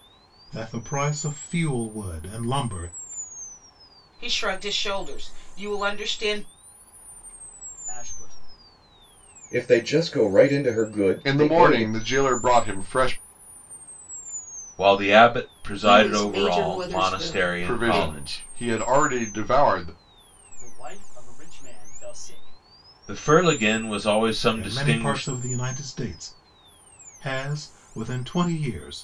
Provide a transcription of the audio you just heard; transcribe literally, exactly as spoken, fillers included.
that the price of fuel wood and lumber... He shrugged his shoulders. You will understand... Ashput. If they just go right into her good... In the morning, the jailer brought him fresh... While the abbot presided over all monastery and college. He had already devoured... The wife of a rich man fell sick. The Ferligan was always some in distinguished... many parts of the United States has, within twenty years,